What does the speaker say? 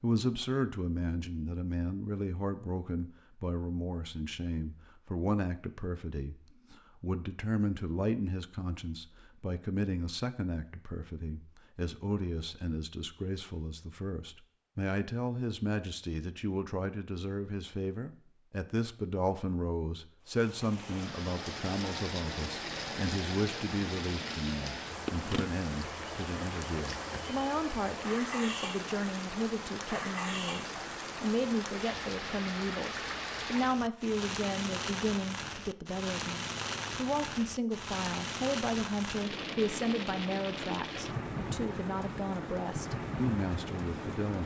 It was absurd to imagine that a man really heartbroken by remorse and shame for one act of perfidy would determine to lighten his conscience by committing a second act of perfidy, as odious and as disgraceful as the first. May I tell his Majesty that you will try to deserve his favor?" At this Godolphin rose, said something about the trammels of office and his wish to be released from them, and put an end to the interview. For my own part, the incidents of the journey had hitherto kept me amused, and made me forgetful of coming evils, but now my fears again were beginning to get the better of me. We walked in single file, headed by the hunter, we ascended by narrow tracks, and two could not have gone abreast. "You master with fidelity,"